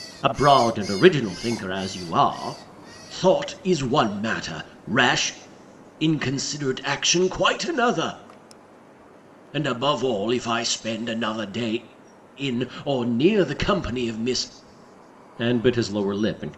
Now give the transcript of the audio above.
A broad and original thinker as you are, thought is one matter, rash, inconsiderate action quite another. And above all, if I spend another day in or near the company of Miss... and bit his lower lip and